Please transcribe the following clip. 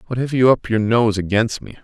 What have you up your nose against me?